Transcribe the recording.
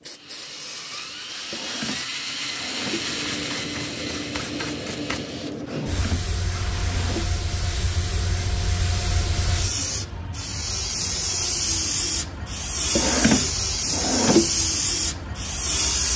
(no speech)